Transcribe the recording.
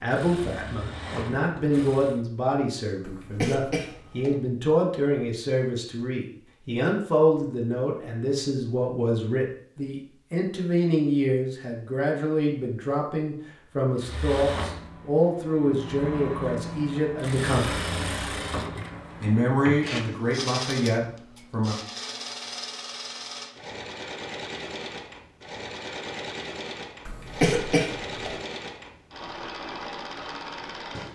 Abu Fatma had not been Gordon's body servant for nothing. He had been taught during his service to read. He unfolded the note, and this is what was written. The intervening years had gradually been dropping from his thoughts all through his journey across Egypt and the continent. In memory of the great Lafayette from